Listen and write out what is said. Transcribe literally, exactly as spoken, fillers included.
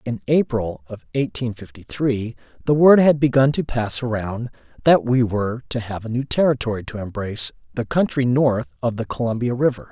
In April of eighteen fifty-three, the word had begun to pass around that we were to have a new territory to embrace, the country north of the Columbia River.